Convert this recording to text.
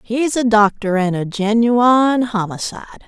He's a doctor in a genuine homicide.